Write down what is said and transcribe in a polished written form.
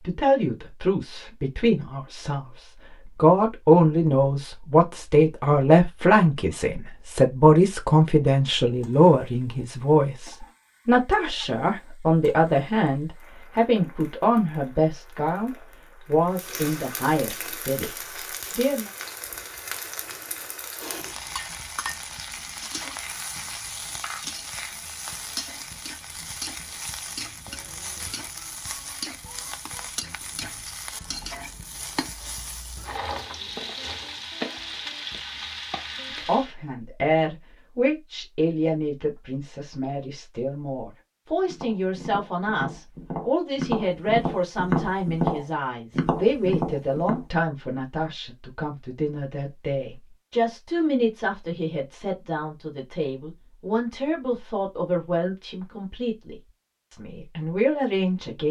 To tell you the truth, between ourselves, God only knows what state our left flank is in, said Boris confidentially, lowering his voice. Natasha, on the other hand, having put on her best gown, was in the highest spirits. Dear offhand air, which alienated Princess Mary still more. Foisting yourself on us, all this he had read for some time in his eyes. They waited a long time for Natasha to come to dinner that day. Just 2 minutes after he had sat down to the table, one terrible thought overwhelmed him completely. And we'll arrange again.